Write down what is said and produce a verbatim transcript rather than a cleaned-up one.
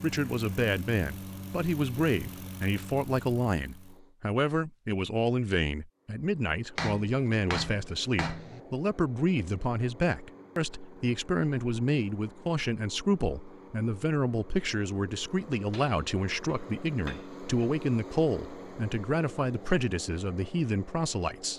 Richard was a bad man, but he was brave, and he fought like a lion. However, it was all in vain. At midnight, while the young man was fast asleep, the leper breathed upon his back. First, the experiment was made with caution and scruple, and the venerable pictures were discreetly allowed to instruct the ignorant, to awaken the cold, and to gratify the prejudices of the heathen proselytes.